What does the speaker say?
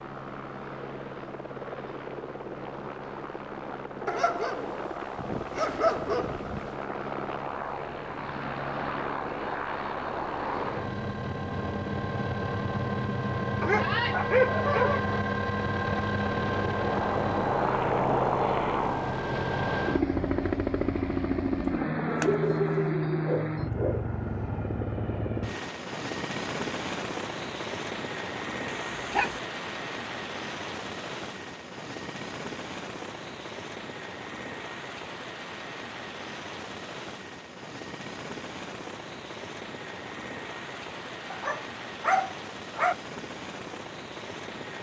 (no speech)